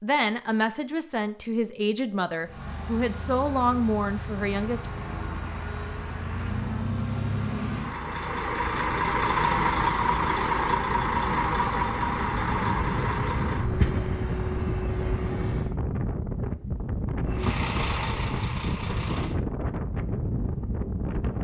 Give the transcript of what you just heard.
Then, a message was sent to his aged mother, who had so long mourned for her youngest.